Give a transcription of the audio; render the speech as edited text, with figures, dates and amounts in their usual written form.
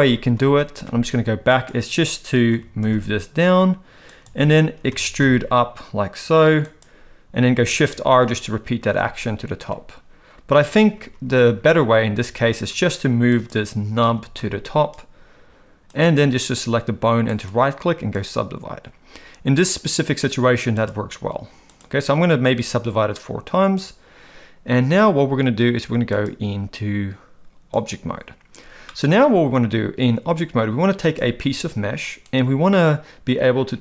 You can do it. I'm just going to go back. It's just to move this down and then extrude up like so, and then go Shift R just to repeat that action to the top. But I think the better way in this case is just to move this nub to the top and then just to select the bone and to right click and go subdivide. In this specific situation, that works well. Okay, so I'm going to maybe subdivide it 4 times. And now what we're going to do is we're going to go into object mode. So now what we're going to do in object mode, we want to take a piece of mesh and we want to be able to